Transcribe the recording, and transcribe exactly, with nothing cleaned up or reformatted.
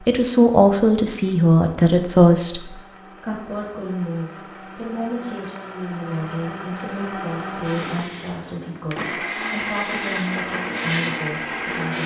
It was so awful to see her that at first Cuthbert couldn't move, but a moment later he was in the water and swimming across the boat as fast as he could, and half again he took his on the boat.